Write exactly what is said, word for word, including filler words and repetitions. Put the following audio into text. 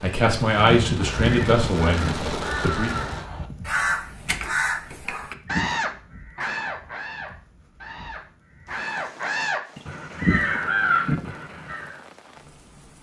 I cast my eyes to the stranded vessel when the breeze...